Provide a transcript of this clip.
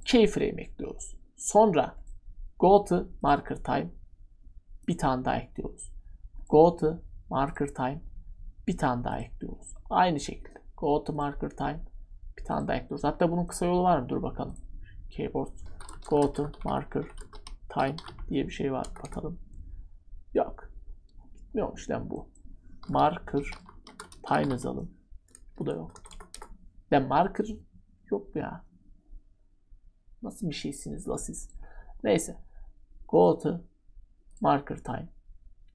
keyframe ekliyoruz. Sonra go to marker time bir tane daha ekliyoruz. Go to marker time bir tane daha ekliyoruz. Aynı şekilde go to marker time bir tane daha ekliyoruz. Hatta bunun kısa yolu var mı? Dur bakalım. Keyboard go to marker time diye bir şey var. Bakalım. Yok. Gitmiyormuş lan bu. Marker time yazalım. Bu da yok. Ben marker yok ya. Nasıl bir şeysiniz la siz? Neyse. Go to marker time.